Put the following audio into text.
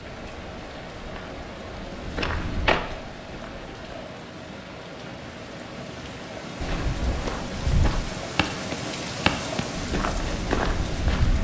(no speech)